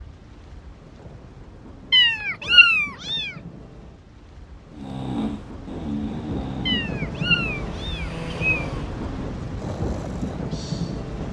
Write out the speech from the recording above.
(no speech)